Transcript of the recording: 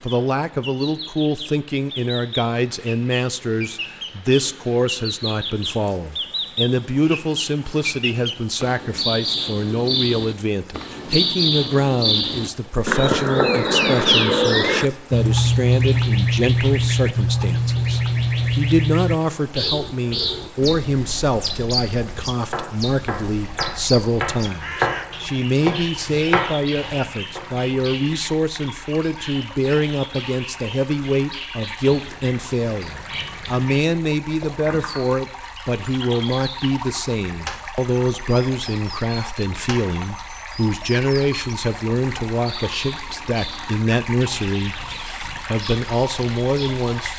For the lack of a little cool thinking in our guides and masters, this course has not been followed, and the beautiful simplicity has been sacrificed for no real advantage. Taking the ground is the professional expression for a ship that is stranded in gentle circumstances. He did not offer to help me or himself till I had coughed markedly several times. She may be saved by your efforts, by your resource and fortitude bearing up against the heavy weight of guilt and failure. A man may be the better for it, but he will not be the same. All those brothers in craft and feeling, whose generations have learned to walk a ship's deck in that nursery, have been also more than once